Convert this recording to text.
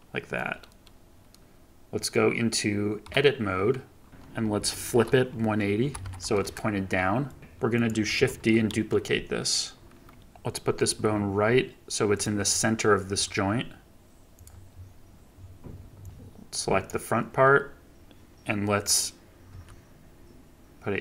like that. Let's go into edit mode and let's flip it 180 so it's pointed down. We're going to do Shift D and duplicate this. Let's put this bone right so it's in the center of this joint. Select the front part and let's